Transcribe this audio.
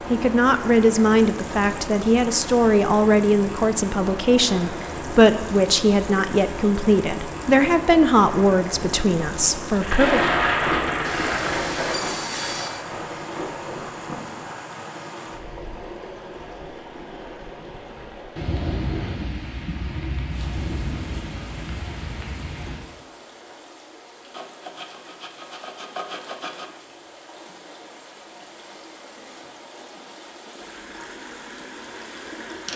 He could not rid his mind of the fact that he had a story already in the courts of publication, but which he had not yet completed. There have been hot words between us, for perfect